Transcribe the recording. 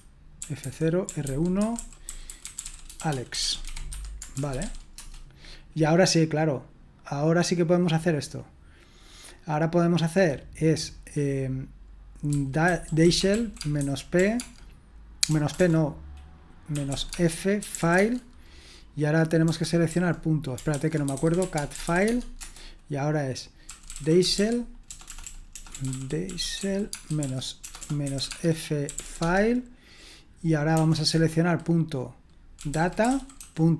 F0, R1, Alex. Vale. Y ahora sí, claro. Ahora sí que podemos hacer esto. Ahora podemos hacer es dayshell -p menos f file, y ahora tenemos que seleccionar punto, espérate que no me acuerdo, cat file, y ahora es dayshell menos f file, y ahora vamos a seleccionar punto data